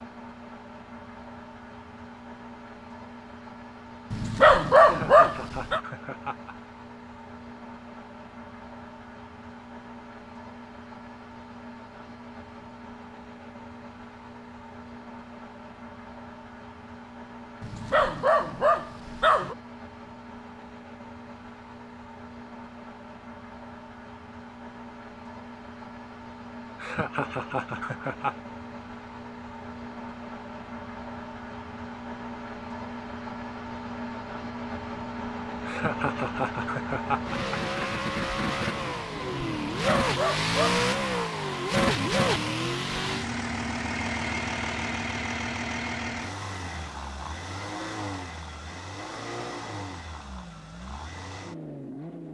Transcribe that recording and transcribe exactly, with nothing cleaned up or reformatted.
(no speech)